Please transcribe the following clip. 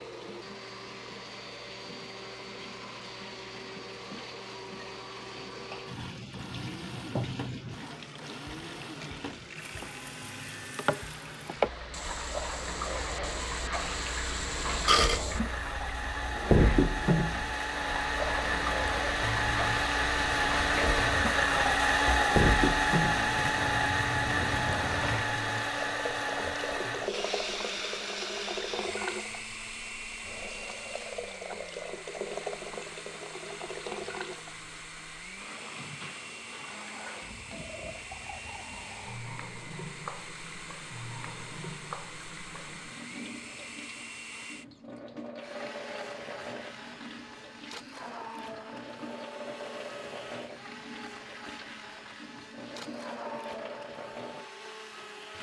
(no speech)